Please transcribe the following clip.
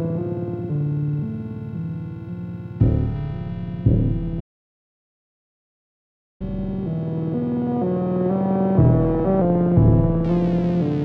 (no speech)